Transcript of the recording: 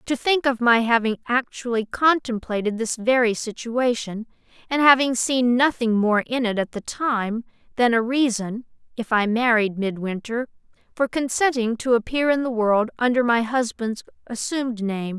To think of my having actually contemplated this very situation, and having seen nothing more in it at the time than a reason, if I married Midwinter, for consenting to appear in the world under my husband's assumed name,